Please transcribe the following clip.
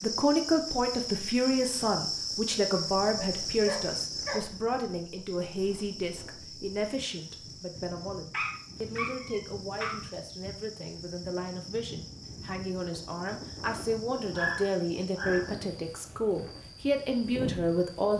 The conical point of the furious sun, which like a barb had pierced us, was broadening into a hazy disk, inefficient but benevolent. It made her take a wide interest in everything within the line of vision. Hanging on his arm as they wandered off daily in their peripatetic school, he had imbued her with all